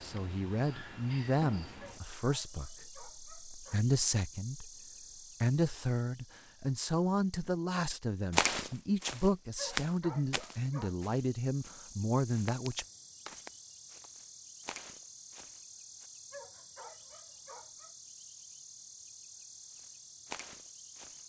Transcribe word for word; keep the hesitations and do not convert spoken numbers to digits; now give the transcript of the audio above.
So he read me them a first book, and a second, and a third, and so on to the last of them, and each book astounded and delighted him more than that which